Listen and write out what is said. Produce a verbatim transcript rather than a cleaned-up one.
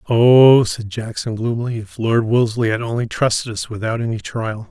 "Oh," said Jackson gloomily, "if Lord Wolseley had only trusted us without any trial."